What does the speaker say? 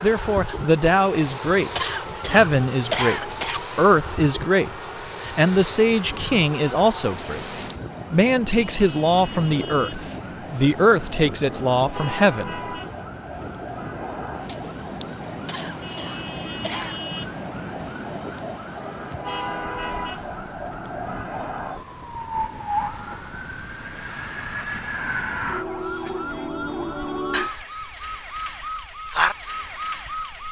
Therefore, the Tao is great, heaven is great, earth is great, and the sage king is also great. Man takes his law from the earth takes its law from heaven.